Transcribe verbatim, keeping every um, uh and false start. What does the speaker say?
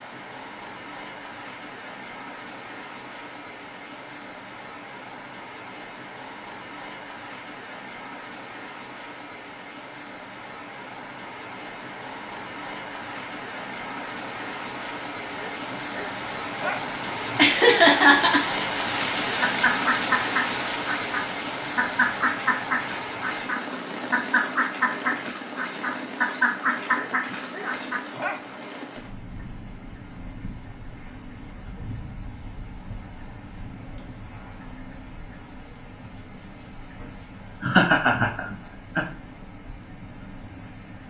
(no speech)